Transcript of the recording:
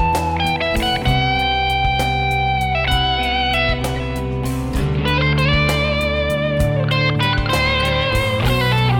(no speech)